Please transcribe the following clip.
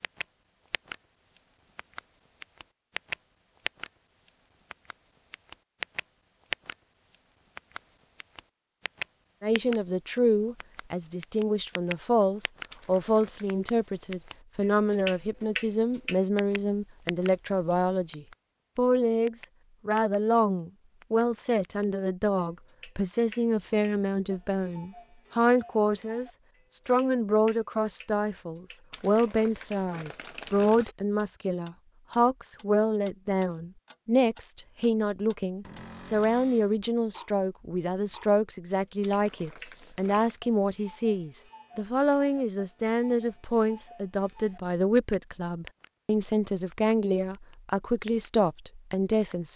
Explanation of the true, as distinguished from the false, or falsely interpreted, phenomena of hypnotism, mesmerism, and electro-biology. Forelegs rather long, well set under the dog, possessing a fair amount of bone. Hindquarters strong and broad across stifles, well bent thighs, broad and muscular, hocks well let down. Next, he not looking, surround the original stroke with other strokes exactly like it, and ask him what he sees. The following is the standard of points adopted by the Whippet Club. Centers of ganglia are quickly stopped, and death ensues.